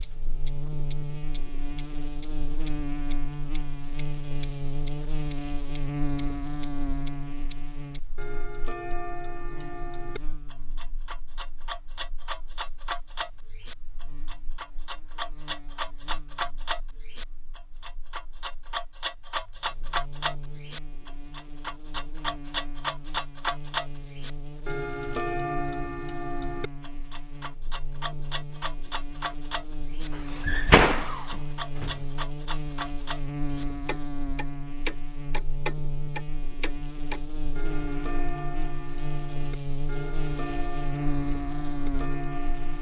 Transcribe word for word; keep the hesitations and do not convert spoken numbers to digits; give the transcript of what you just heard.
(no speech)